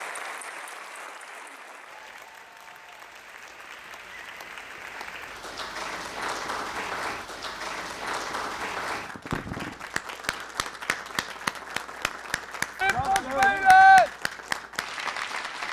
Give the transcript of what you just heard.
(no speech)